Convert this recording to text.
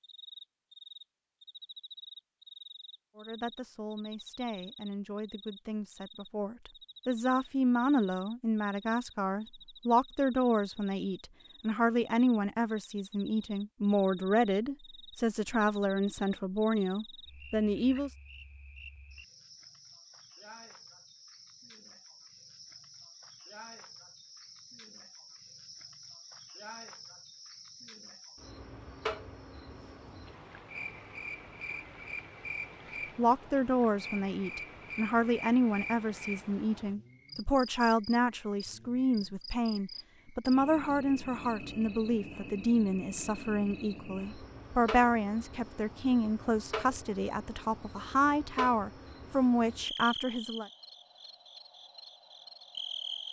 in order that the soul may stay and enjoy the good things set before it. The Zafi Manalo in Madagascar lock their doors when they eat, and hardly anyone ever sees them eating. More dreaded, says the traveller in central Borneo, than the evils. Lock their doors when they eat, and hardly anyone ever sees them eating. The poor child naturally screams with pain, but the mother hardens her heart in the belief that the demon is suffering equally. Barbarians kept their king in close custody at the top of a high tower, from which, after his election,